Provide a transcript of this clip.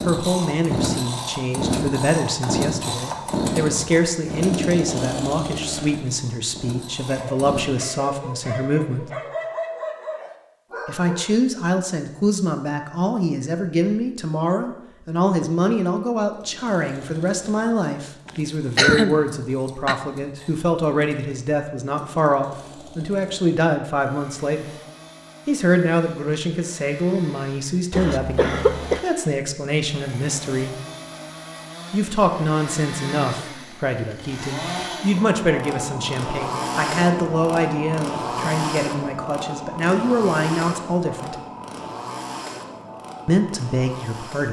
Her whole manner seemed changed for the better since yesterday. There was scarcely any trace of that mawkish sweetness in her speech, of that voluptuous softness in her movement. If I choose, I'll send Kuzma back all he has ever given me tomorrow, and all his money, and I'll go out charring for the rest of my life. These were the very words of the old profligate, who felt already that his death was not far off, and who actually died 5 months later. He's heard now that Grushenka's Segel and money, so he's turned up again. That's the explanation of mystery. You've talked nonsense enough, cried Rakitin. You'd much better give us some champagne. I had the low idea of trying to get it in my clutches, but now you are lying, now it's all different. Meant to beg your pardon.